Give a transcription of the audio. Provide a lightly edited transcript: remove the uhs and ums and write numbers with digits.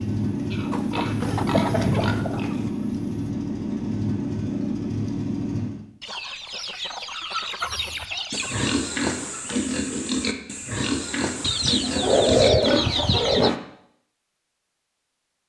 (no speech)